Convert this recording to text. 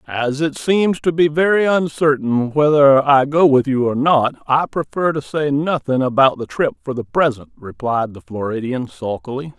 As it seems to be very uncertain whether I go with you or not, I prefer to say nothing about the trip for the present," replied the Floridian sulkily.